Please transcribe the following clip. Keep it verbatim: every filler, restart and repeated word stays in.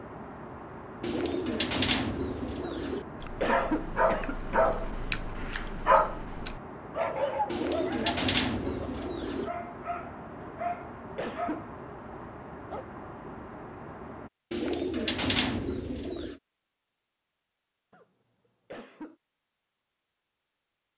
(no speech)